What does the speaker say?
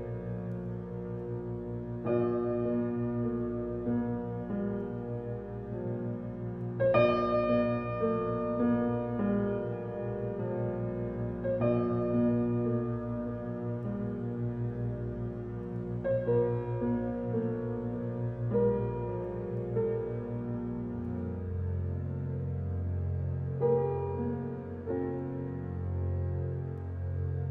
(no speech)